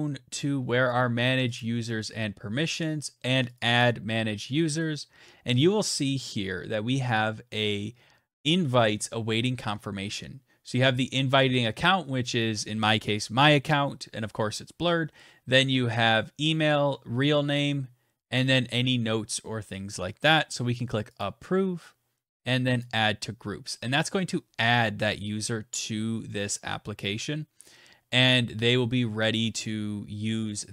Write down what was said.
to where our manage users and permissions and add manage users. And you will see here that we have a invites awaiting confirmation. So you have the inviting account, which is in my case, my account. And of course it's blurred. Then you have email, real name, and then any notes or things like that. So we can click approve and then add to groups. And that's going to add that user to this application, and they will be ready to use